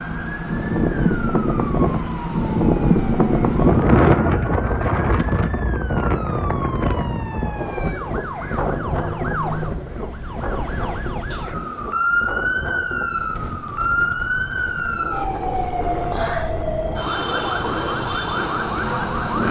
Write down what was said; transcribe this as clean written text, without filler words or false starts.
(no speech)